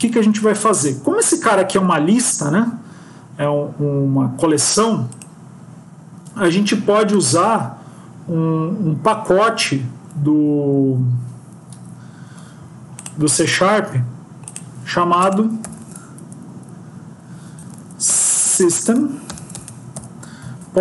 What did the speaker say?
que a gente vai fazer? Como esse cara aqui é uma lista, né? É uma coleção, a gente pode usar um pacote do C# chamado system